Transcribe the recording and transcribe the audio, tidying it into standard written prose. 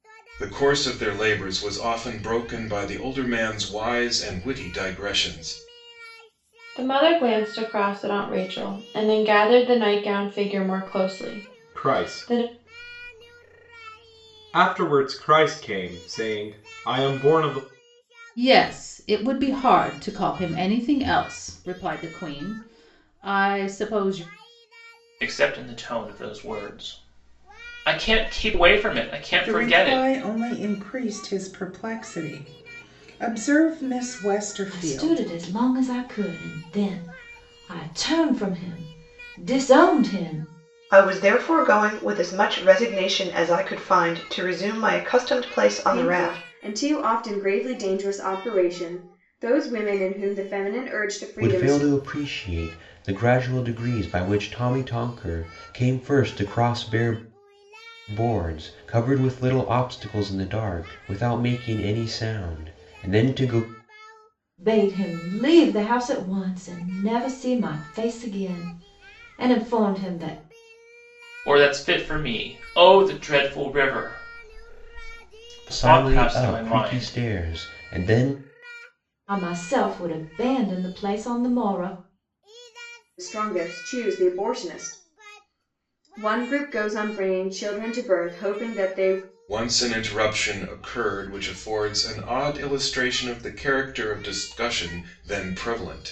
The course of their labors was often broken by the older man's wise and witty digressions. The mother glanced across at Aunt Rachel, and then gathered the nightgown figure more closely. Christ. Afterwards Christ came, saying, I am born of the... Yes, it would be hard to call him anything else, replied the Queen. I suppose you... Except in the tone of those words. I can't keep away from it. I can't forget it. The reply only increased his perplexity. Observe Miss Westerfield. I stood it as long as I could, and then I turned from him, disowned him. I was therefore going with as much resignation as I could find to resume my accustomed place on the raft. And too often gravely dangerous operation, those women in whom the feminine urge to freedom would fail to appreciate the gradual degrees by which Tommy Tonker came first to cross bare boards, covered with little obstacles in the dark, without making any sound, and then to go... Bade him leave the house at once and never see my face again, and informed him that... Or that's fit for me. Oh, the dreadful river. Silently up creaky stairs, and then... I myself would abandon the place on the morrow. The strongest choose the abortionist. One group goes on bringing children to birth, hoping that they... Once an interruption occurred which affords an odd illustration of the character of discussion then prevalent.